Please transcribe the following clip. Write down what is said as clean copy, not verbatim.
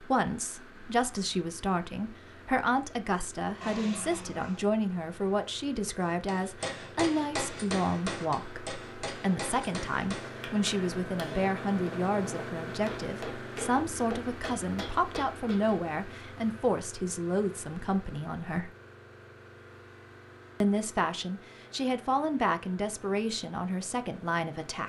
Once, just as she was starting, her Aunt Augusta had insisted on joining her for what she described as a nice long walk. And the second time, when she was within a bare 100 yards of her objective, some sort of a cousin popped out from nowhere and forced his loathsome company on her. In this fashion, she had fallen back in desperation on her second line of attack.